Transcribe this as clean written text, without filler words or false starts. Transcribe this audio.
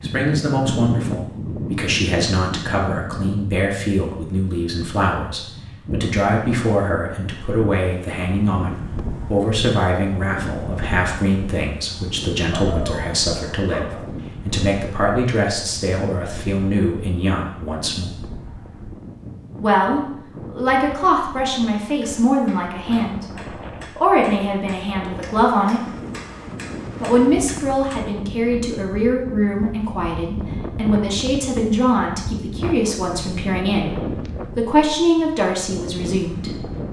Spring is the most wonderful, because she has not to cover a clean, bare field with new leaves and flowers, but to drive before her and to put away the hanging on, over-surviving raffle of half-green things which the gentle winter has suffered to live, and to make the partly dressed stale earth feel new and young once more. Well, like a cloth brushing my face more than like a hand. Or it may have been a hand with a glove on it. But when Miss Frill had been carried to a rear room and quieted, and when the shades had been drawn to keep the curious ones from peering in, the questioning of Darcy was resumed.